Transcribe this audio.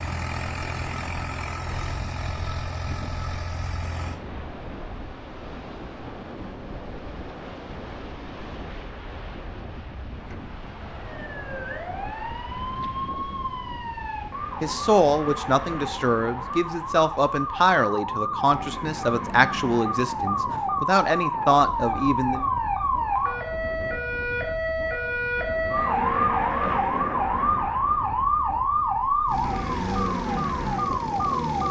His soul, which nothing disturbs, gives itself up entirely to the consciousness of its actual existence, without any thought of even the